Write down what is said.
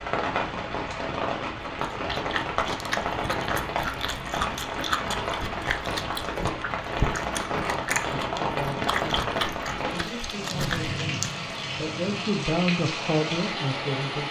We're going to down the hardware and